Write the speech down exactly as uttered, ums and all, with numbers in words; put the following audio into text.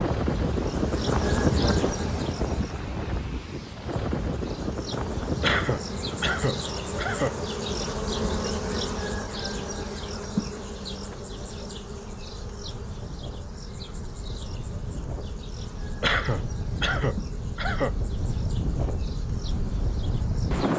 (no speech)